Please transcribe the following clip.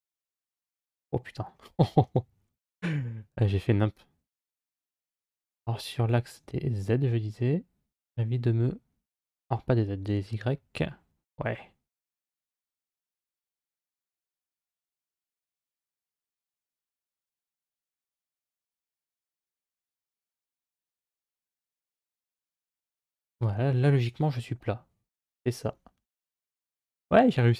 Oh putain. Ah, j'ai fait nimp. Alors sur l'axe des Z, je disais, envie de me... Alors pas des Z, des Y. Ouais. Voilà, là logiquement je suis plat. C'est ça. Ouais, j'ai réussi.